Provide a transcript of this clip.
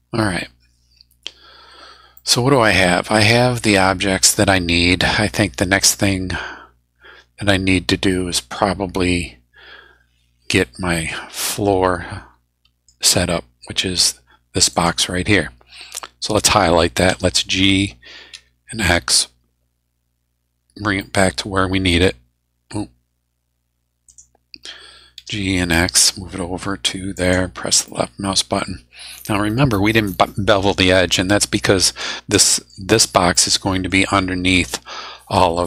Alright, so what do I have? I have the objects that I need. I think the next thing that I need to do is probably get my floor set up, which is this box right here. So let's highlight that. Let's G and X, bring it back to where we need it. G and X, move it over to there, press the left mouse button. Now remember, we didn't bevel the edge, and that's because this box is going to be underneath all of